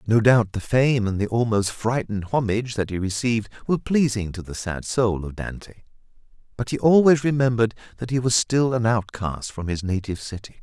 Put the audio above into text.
No doubt the fame and the almost frightened homage that he received were pleasing to the sad soul of Dante. But he always remembered that he was still an outcast from his native city.